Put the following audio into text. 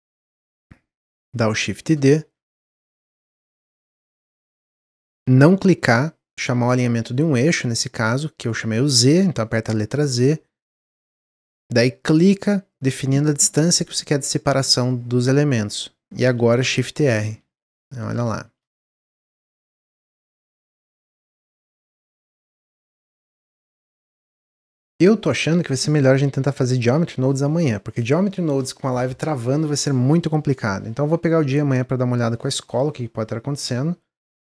Dá o Shift D. Não clicar, chamar o alinhamento de um eixo, nesse caso, que eu chamei o Z, então aperta a letra Z. Daí clica, definindo a distância que você quer de separação dos elementos. E agora Shift R. Olha lá. Eu tô achando que vai ser melhor a gente tentar fazer Geometry Nodes amanhã, porque Geometry Nodes com a live travando vai ser muito complicado. Então eu vou pegar o dia amanhã para dar uma olhada com a escola, o que pode estar acontecendo.